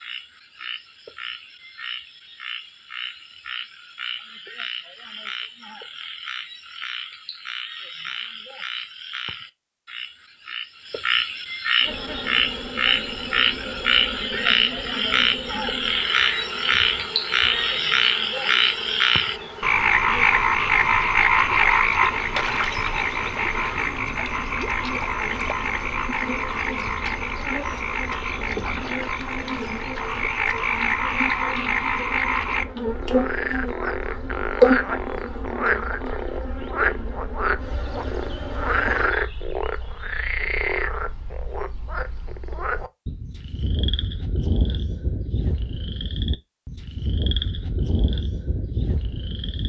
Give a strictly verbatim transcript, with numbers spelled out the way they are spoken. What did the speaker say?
(no speech)